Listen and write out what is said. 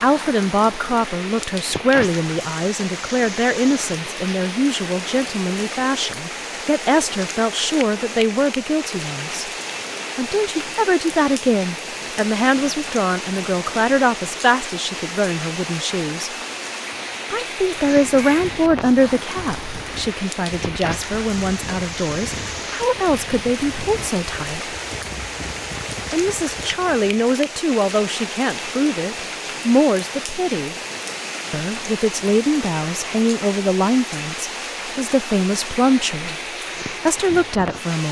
Alfred and Bob Cropper looked her squarely in the eyes and declared their innocence in their usual gentlemanly fashion, yet Esther felt sure that they were the guilty ones. "And don't you ever do that again!" And the hand was withdrawn, and the girl clattered off as fast as she could run in her wooden shoes. "I think there is a round board under the cap," she confided to Jasper when once out of doors. "How else could they be pulled so tight?" "And Mrs. Charlie knows it too, although she can't prove it. More's the pity." With its laden boughs hanging over the line fence was the famous plum tree. Esther looked at it for a moment.